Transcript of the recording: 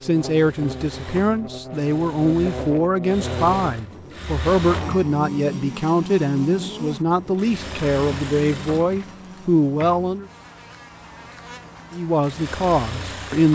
Since Ayrton's disappearance, they were only 4 against 5, for Herbert could not yet be counted, and this was not the least care of the brave boy, who well understood he was the cause.